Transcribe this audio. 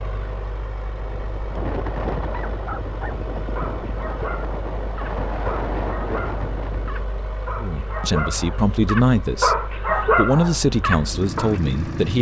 Embassy promptly denied this, but one of the city councillors told me that he